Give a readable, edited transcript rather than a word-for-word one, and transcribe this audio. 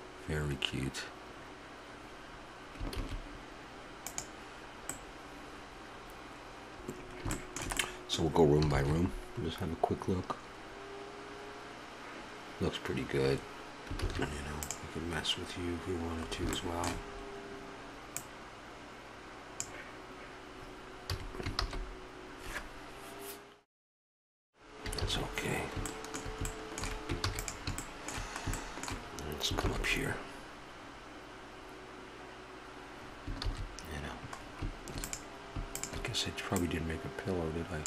Very cute. So we'll go room by room. Just have a quick look. Looks pretty good. You know, we can mess with you if we wanted to as well. That's okay. Let's come up here. You know, I guess I probably didn't make a pillow, did I?